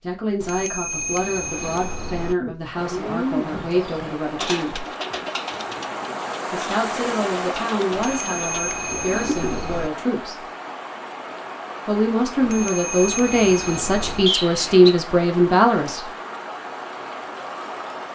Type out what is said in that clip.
Jacqueline's eye caught the flutter of the broad banner of the House of Arkell that waved over the rugged field. The stout citadel of the town was, however, the garrison of loyal troops. But we must remember that those were days when such feats were esteemed as brave and valorous.